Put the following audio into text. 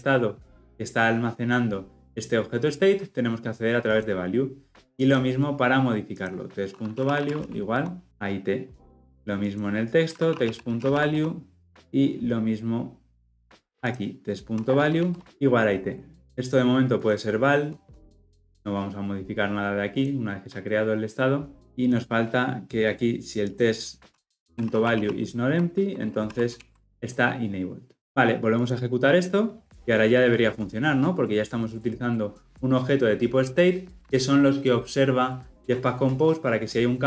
estado que está almacenando este objeto state, tenemos que acceder a través de value. Y lo mismo para modificarlo, text.value igual a it. Lo mismo en el texto, text.value, y lo mismo aquí, text.value igual a it. Esto de momento puede ser val, no vamos a modificar nada de aquí una vez que se ha creado el estado. Y nos falta que aquí, si el test.value is not empty, entonces está enabled. Vale, volvemos a ejecutar esto y ahora ya debería funcionar, ¿no? Porque ya estamos utilizando un objeto de tipo state, que son los que observa Jetpack Compose para que si hay un cambio